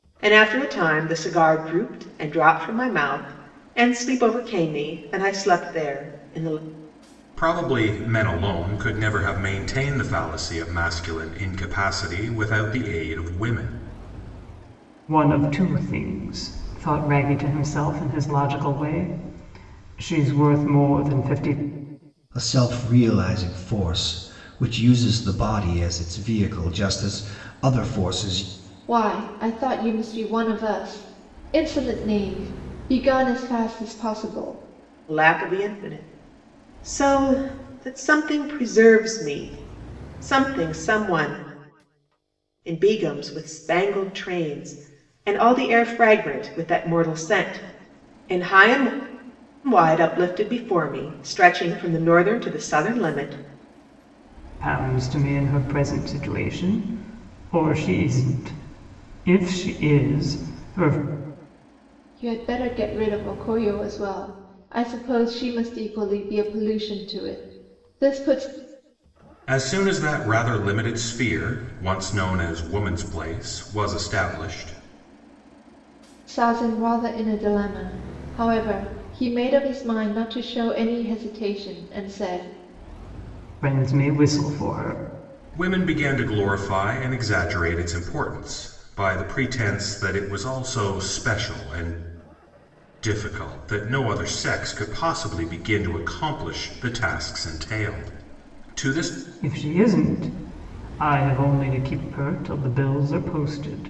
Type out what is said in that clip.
And after a time the cigar drooped and dropped from my mouth, and sleep overcame me, and I slept there in the... Probably men alone could never have maintained the fallacy of masculine incapacity without the aid of women. One of two things, thought Raggy to himself in his logical way. She's worth more than 50... A self-realizing force, which uses the body as its vehicle just as other forces... Why, I thought you must be one of us. Infinite knave, be gone as fast as possible. Lack of the infinite. So that something preserves me, something, someone, in Begums with spangled trains, and all the air fragrant with that mortal scent, and high and wide uplifted before me, stretching from the northern to the southern limit. Pounds to me in her present situation, or she isn't. If she is, her... You had better get rid of Okoyo as well. I suppose she must equally be a pollution to it. This puts... As soon as that rather limited sphere, once known as Woman's Place, was established, Sazin rather in a dilemma. However, he made up his mind not to show any hesitation, and said, Friends may whistle for her. Women began to glorify and exaggerate its importance, by the pretense that it was also special and difficult, that no other sex could possibly begin to accomplish the tasks entailed. To this... If she isn't, I have only to keep her till the bills are posted.